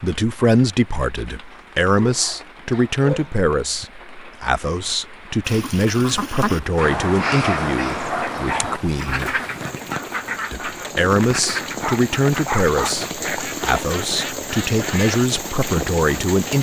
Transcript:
The two friends departed, Aramis to return to Paris, Athos to take measures preparatory to an interview with the Queen. Aramis to return to Paris, Athos to take measures preparatory to an interview